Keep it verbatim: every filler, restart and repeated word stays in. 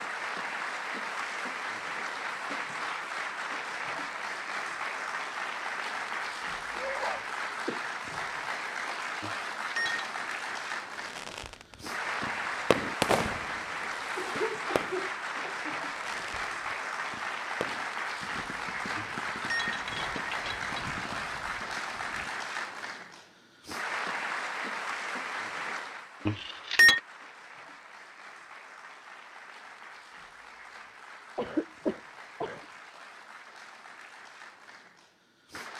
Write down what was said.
(no speech)